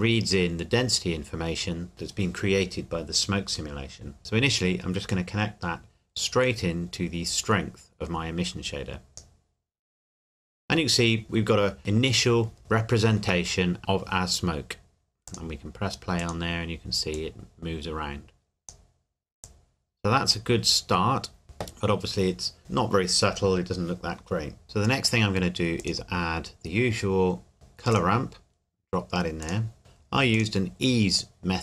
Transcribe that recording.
reads in the density information that's been created by the smoke simulation. So initially I'm just going to connect that straight into the strength of my emission shader. And you can see we've got an initial representation of our smoke. And we can press play on there and you can see it moves around. So that's a good start, but obviously it's not very subtle, it doesn't look that great. So the next thing I'm going to do is add the usual color ramp, drop that in there. I used an ease method